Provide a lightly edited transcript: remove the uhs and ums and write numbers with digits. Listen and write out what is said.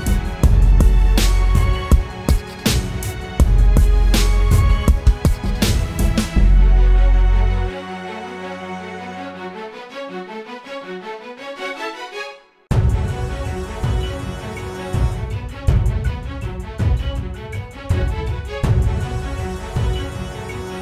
(no speech)